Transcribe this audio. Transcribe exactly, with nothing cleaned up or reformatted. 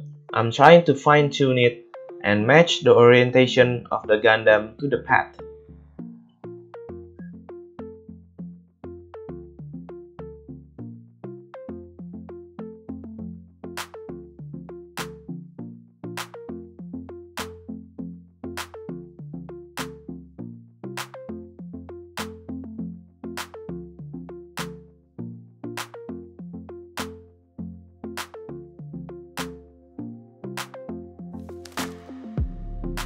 I'm trying to fine-tune it and match the orientation of the Gundam to the path.